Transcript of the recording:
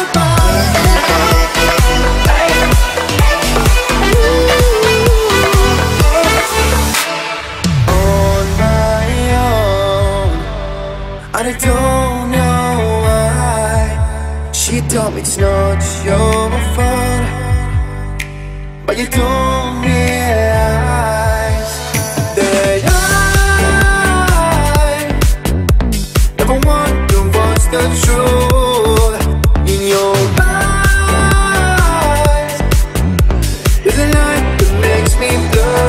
And I don't know why she told me it's not your fault, but you don't realize that I never wonder what's the truth in your eyes. There's a light that makes me blue.